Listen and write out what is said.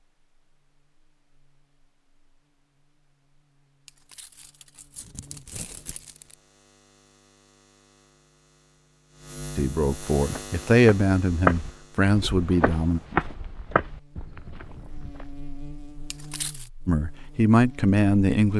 He broke forward. If they abandoned him, France would be dominant. He might command the English